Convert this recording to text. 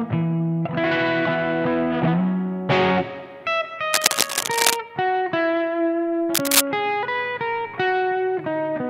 (no speech)